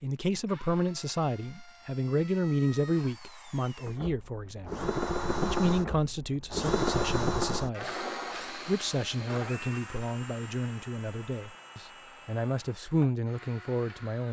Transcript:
In the case of a permanent society, having regular meetings every week, month, or year, for example, each meeting constitutes a separate session of the society, which session, however, can be prolonged by adjourning to another day. And I must have swooned in looking forward to my own